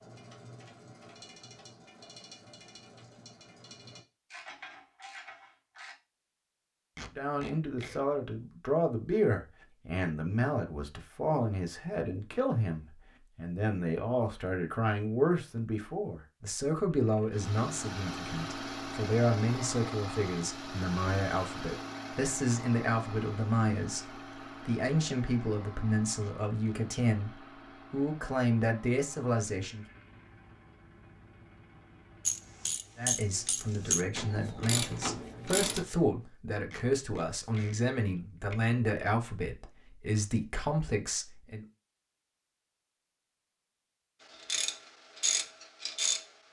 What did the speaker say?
Down into the cellar to draw the beer, and the mallet was to fall on his head and kill him. And then they all started crying worse than before. The circle below is not significant, for there are many circular figures in the Maya alphabet. This is in the alphabet of the Mayas, the ancient people of the peninsula of Yucatan, who claim that their civilization, that is, from the direction of Atlantis. First, the thought that occurs to us on examining the Landa alphabet is the complex and